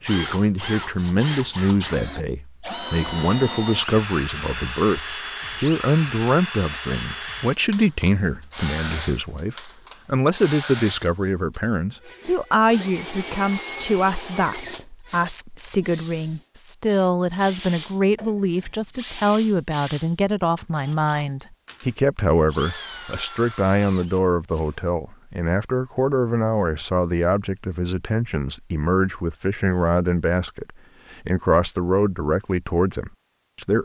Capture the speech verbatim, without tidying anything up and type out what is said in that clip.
She was going to hear tremendous news that day, make wonderful discoveries about her birth, hear undreamt of things. What should detain her, demanded his wife, unless it is the discovery of her parents? Who are you who comes to us thus? Asked Sigurd Ring. Still, it has been a great relief just to tell you about it and get it off my mind. He kept, however, a strict eye on the door of the hotel, and after a quarter of an hour saw the object of his attentions emerge with fishing rod and basket, and cross the road directly towards him. Their